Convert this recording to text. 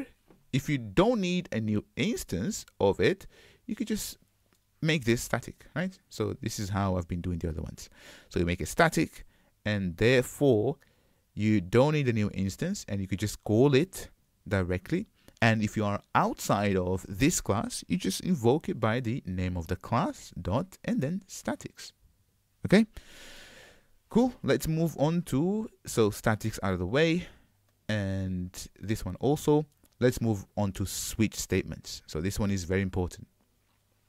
If you don't need a new instance of it, you could just make this static, right? So this is how I've been doing the other ones. So you make it static, and therefore you don't need a new instance, and you could just call it directly. And if you are outside of this class, you just invoke it by the name of the class dot and then statics. Okay, cool. Let's move on to, so statics out of the way, and this one also. Let's move on to switch statements. So this one is very important.